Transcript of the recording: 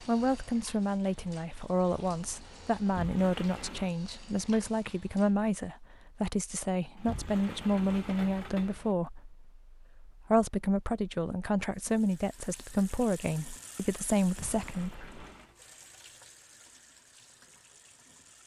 When wealth comes to a man late in life, or all at once, that man, in order not to change, must most likely become a miser, that is to say, not spend much more money than he had done before, or else become a prodigal and contract so many debts as to become poor again. It would be the same with the second.